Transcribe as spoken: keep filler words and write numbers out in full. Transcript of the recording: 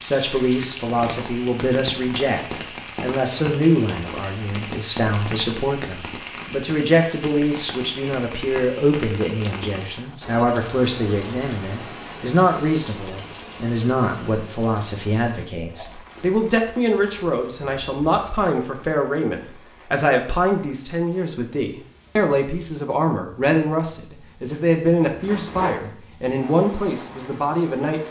Such beliefs, philosophy will bid us reject, unless some new line of argument is found to support them. But to reject the beliefs which do not appear open to any objections, however closely we examine them, is not reasonable, and is not what philosophy advocates. They will deck me in rich robes, and I shall not pine for fair raiment, as I have pined these ten years with thee. There lay pieces of armor, red and rusted, as if they had been in a fierce fire, and in one place was the body of a knight